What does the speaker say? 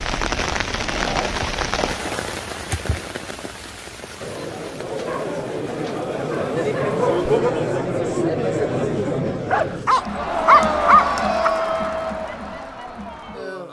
(no speech)